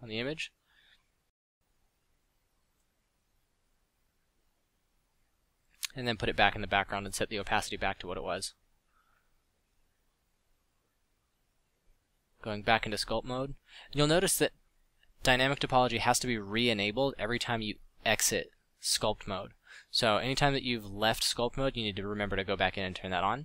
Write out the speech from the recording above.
on the image. And then put it back in the background and set the opacity back to what it was. Going back into sculpt mode, you'll notice that dynamic topology has to be re-enabled every time you exit sculpt mode. So anytime that you've left sculpt mode, you need to remember to go back in and turn that on.